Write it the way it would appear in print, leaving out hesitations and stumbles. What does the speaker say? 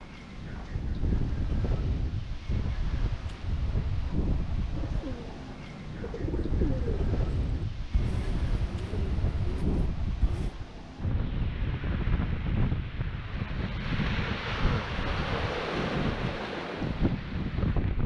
(no speech)